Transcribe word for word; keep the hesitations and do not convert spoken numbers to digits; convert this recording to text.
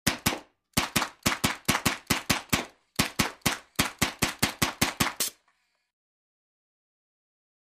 (no speech)